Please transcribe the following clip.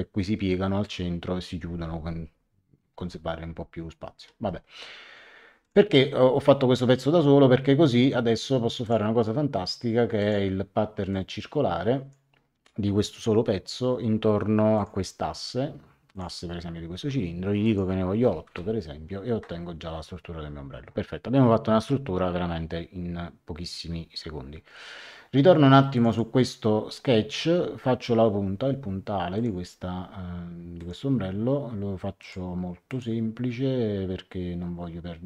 per cui si piegano al centro e si chiudono per conservare un po' più spazio. Vabbè. Perché ho fatto questo pezzo da solo? Perché così adesso posso fare una cosa fantastica, che è il pattern circolare di questo solo pezzo intorno a quest'asse, l'asse per esempio di questo cilindro. Gli dico che ne voglio 8 per esempio e ottengo già la struttura del mio ombrello. Perfetto, abbiamo fatto una struttura veramente in pochissimi secondi. Ritorno un attimo su questo sketch, faccio la punta, il puntale di questo ombrello, lo faccio molto semplice perché non voglio perdere